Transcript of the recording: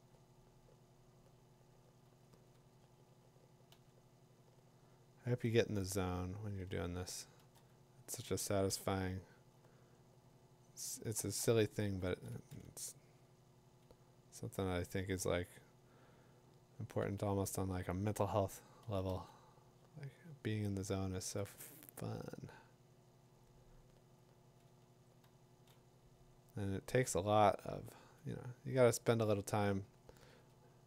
I hope you get in the zone when you're doing this. It's such a satisfying... It's a silly thing, but it's something that I think is like important almost on like a mental health level. Like being in the zone is so fun. And it takes a lot of, you know, you got to spend a little time